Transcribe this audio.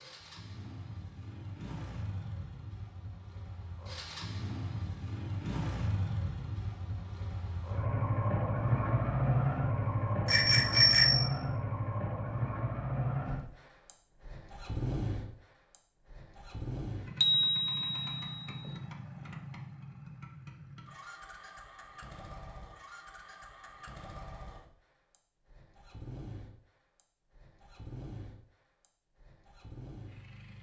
(no speech)